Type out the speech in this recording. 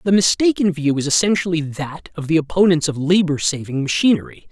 The mistaken view is essentially that of the opponents of labor-saving machinery.